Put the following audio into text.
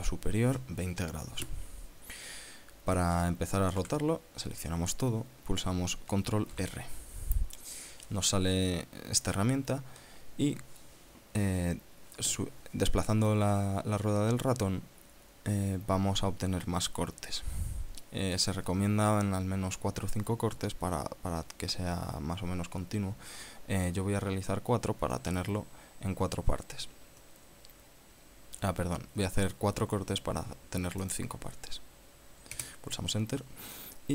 superior 20 grados. Para empezar a rotarlo, seleccionamos todo, pulsamos Control R. Nos sale esta herramienta y desplazando la rueda del ratón vamos a obtener más cortes. Se recomiendan al menos 4 o 5 cortes para que sea más o menos continuo. Yo voy a realizar 4 para tenerlo en 4 partes. Voy a hacer 4 cortes para tenerlo en 5 partes. Pulsamos Enter